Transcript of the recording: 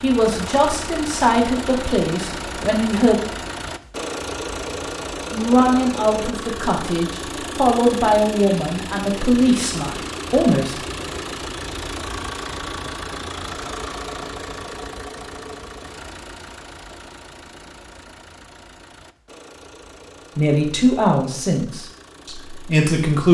He was just in sight of the place when he heard running out of the cottage, followed by a woman and a policeman. Almost. Nearly 2 hours since. And to conclude,